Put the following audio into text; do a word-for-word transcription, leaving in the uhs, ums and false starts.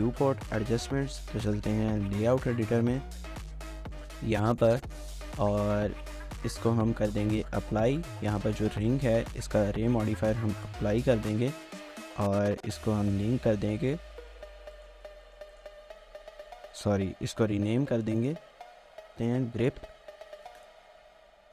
View port adjustments तो चलते हैं लेआउट एडिटर में यहाँ पर, और इसको हम कर देंगे अप्लाई। यहाँ पर जो रिंग है इसका रे मॉडिफायर हम अप्लाई कर देंगे और इसको हम लिंक कर देंगे, सॉरी इसको रीनेम कर देंगे ग्रिप